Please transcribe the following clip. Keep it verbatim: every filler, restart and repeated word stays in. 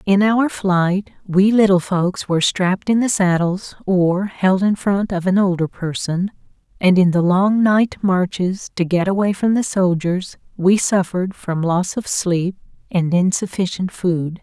In our flight, we little folks were strapped in the saddles or held in front of an older person, and in the long night marches to get away from the soldiers, we suffered from loss of sleep and insufficient food.